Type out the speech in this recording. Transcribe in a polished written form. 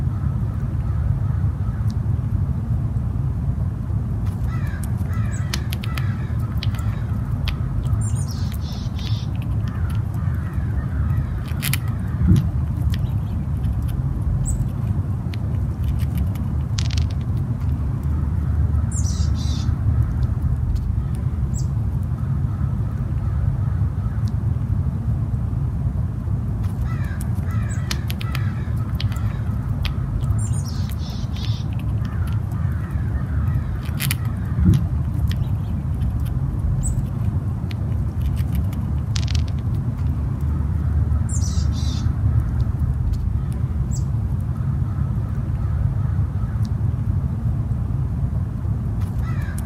(no speech)